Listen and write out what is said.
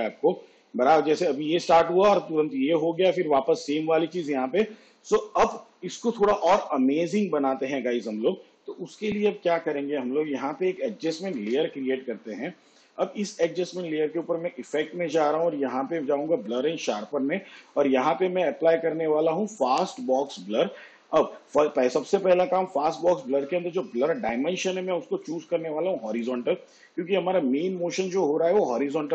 आपको बराबर। जैसे अभी ये स्टार्ट हुआ और तुरंत ये हो गया, फिर वापस सेम वाली चीज यहाँ पे। सो अब इसको थोड़ा और अमेजिंग बनाते हैं गाइज हम लोग। तो उसके लिए अब क्या करेंगे हम लोग, यहाँ पे एक एडजस्टमेंट लेयर क्रिएट करते हैं। अब इस एडजस्टमेंट लेयर के ऊपर मैं इफेक्ट में जा रहा हूँ और यहाँ पे जाऊंगा ब्लर एंड शार्पन में, और यहाँ पे मैं अप्लाई करने वाला हूँ फास्ट बॉक्स ब्लर। अब सबसे पहला काम, फास्ट बॉक्स ब्लर के अंदर जो ब्लर डायमेंशन है मैं उसको चूज करने वाला हूँ हॉरिजॉन्टल, क्योंकि हमारा मेन मोशन जो हो रहा है वो हॉरिजॉन्टल